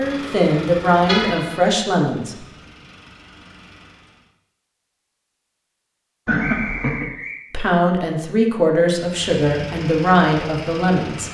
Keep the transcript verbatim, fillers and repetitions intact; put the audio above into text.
Thin the rind of fresh lemons. Pound and three quarters of sugar and the rind of the lemons.